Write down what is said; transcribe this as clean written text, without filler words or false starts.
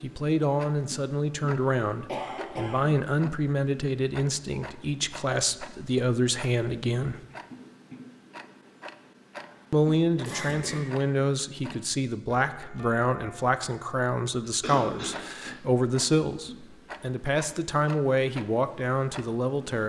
He played on and suddenly turned around, and by an unpremeditated instinct, each clasped the other's hand again. Slowly into the transomed windows, he could see the black, brown, and flaxen crowns of the scholars over the sills, and to pass the time away, he walked down to the level terrace